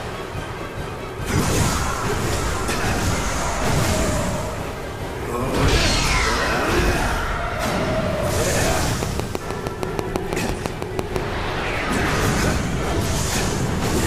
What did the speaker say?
(no speech)